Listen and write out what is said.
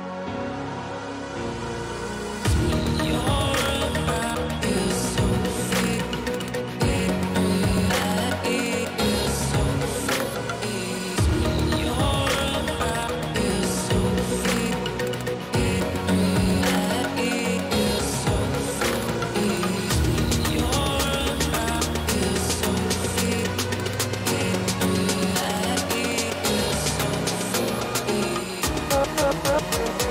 (no speech)